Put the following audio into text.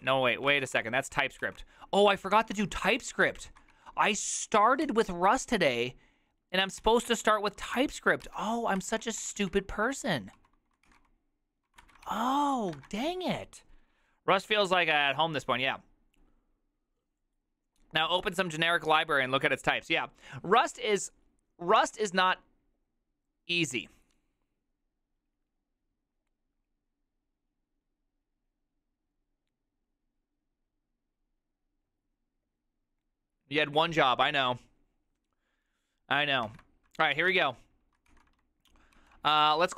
No, wait a second. That's TypeScript. Oh, I forgot to do TypeScript. I started with Rust today, and I'm supposed to start with TypeScript. Oh, I'm such a stupid person. Oh, dang it. Rust feels like at home this point, yeah. Now open some generic library and look at its types. Yeah, Rust is not easy. You had one job, I know. All right, here we go. Let's